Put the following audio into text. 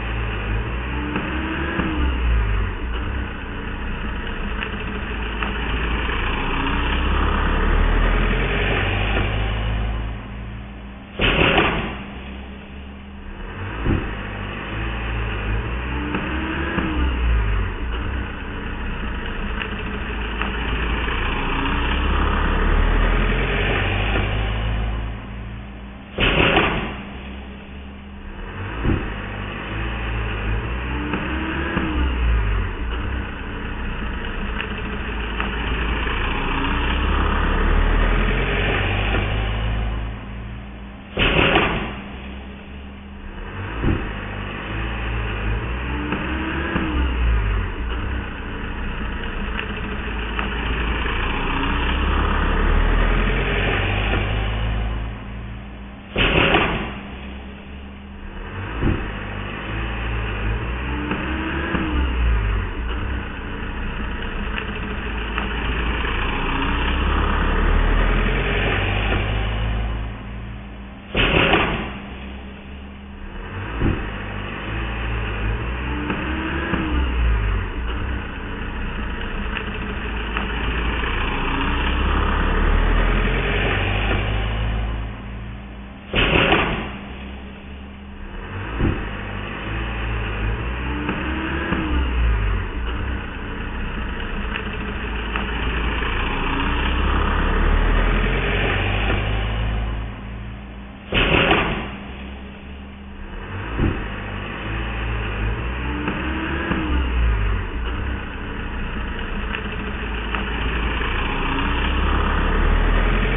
(no speech)